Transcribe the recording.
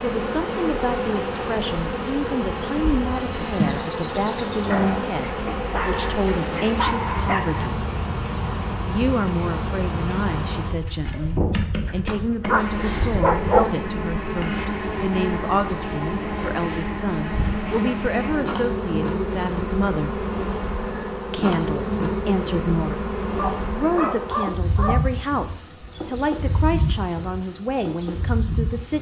There was something about the expression, even the tiny knot of hair at the back of the woman's head, which told of anxious poverty. "You are more afraid than I," she said gently, and taking the point of the sword, held it to her throat. "The name of Augustine, her eldest son, will be forever associated with that of his mother." "Candles," answered Nora. "Rows of candles in every house, to light the Christ child on his way when he comes through the city."